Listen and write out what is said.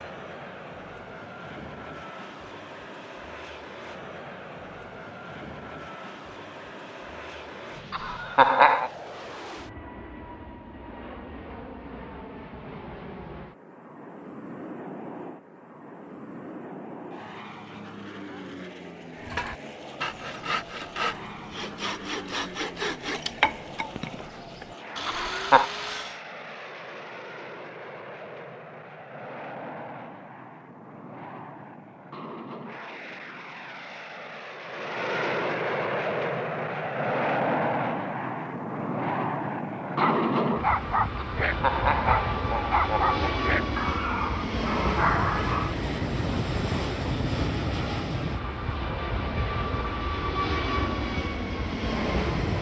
(no speech)